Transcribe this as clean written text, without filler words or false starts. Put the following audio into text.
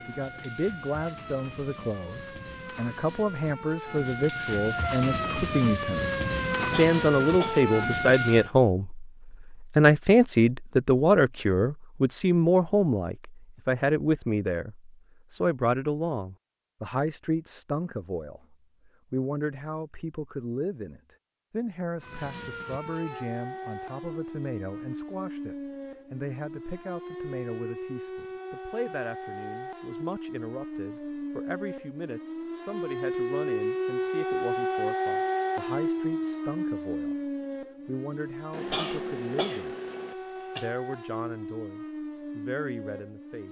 We got a big Gladstone for the clothes, and a couple of hampers for the victuals and the cooking utensils. It stands on a little table beside me at home, and I fancied that the water cure would seem more homelike if I had it with me there, so I brought it along. The high street stunk of oil. We wondered how people could live in it. Then Harris packed the strawberry jam on top of a tomato and squashed it, and they had to pick out the tomato with a teaspoon. The play that afternoon was much interrupted, for every few minutes somebody had to run in and see if it wasn't 4 o'clock. The high street stunk of oil. We wondered how people could live in it. There were John and Dory, very red in the face.